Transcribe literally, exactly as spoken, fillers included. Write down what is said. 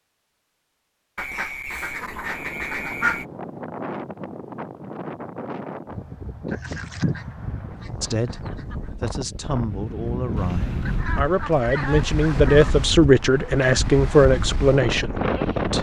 Instead, that has tumbled all awry. I replied, mentioning the death of Sir Richard and asking for an explanation.